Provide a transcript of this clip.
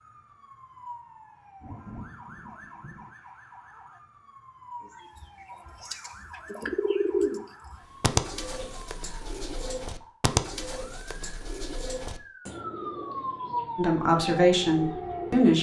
Observation. Finish.